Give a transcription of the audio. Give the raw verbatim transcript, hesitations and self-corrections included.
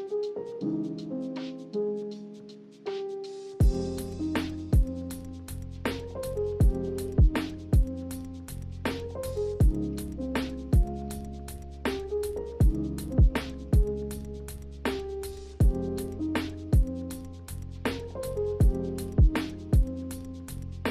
(no speech)